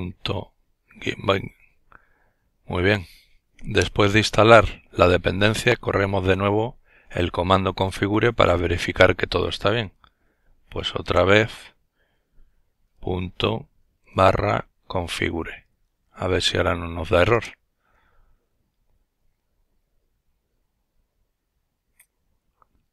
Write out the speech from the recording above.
Muy bien. Después de instalar la dependencia, corremos de nuevo el comando configure para verificar que todo está bien. Pues otra vez /configure. A ver si ahora no nos da error.